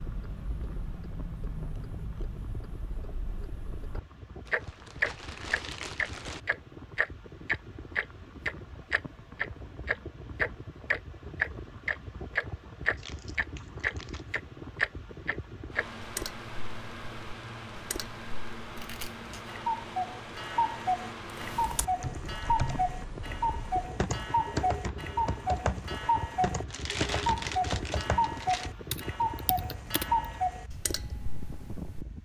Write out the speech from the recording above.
(no speech)